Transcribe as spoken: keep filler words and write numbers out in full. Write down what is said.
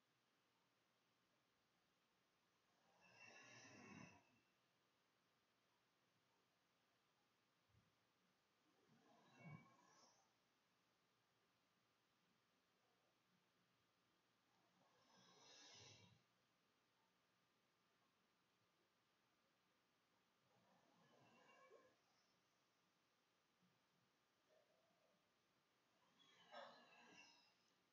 (no speech)